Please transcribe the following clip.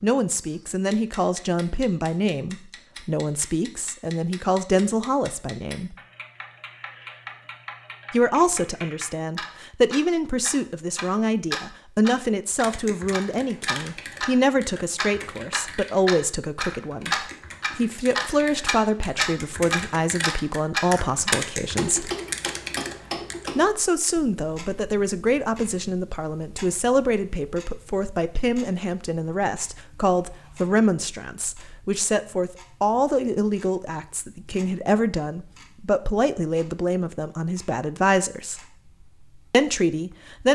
No one speaks, and then he calls John Pym by name. No one speaks, and then he calls Denzil Hollis by name. You are also to understand that even in pursuit of this wrong idea, enough in itself to have ruined any king, he never took a straight course, but always took a crooked one. He flourished Father Petre before the eyes of the people on all possible occasions. Not so soon, though, but that there was a great opposition in the Parliament to a celebrated paper put forth by Pym and Hampden and the rest, called the Remonstrance, which set forth all the illegal acts that the king had ever done, but politely laid the blame of them on his bad advisers. Then treaty, then